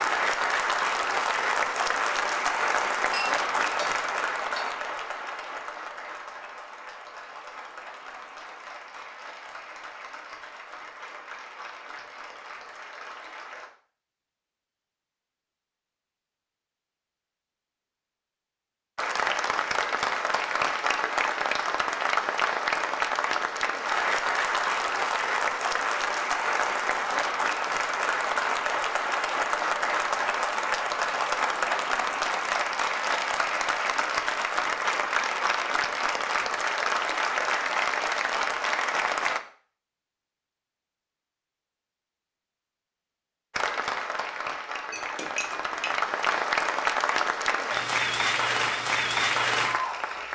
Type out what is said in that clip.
(no speech)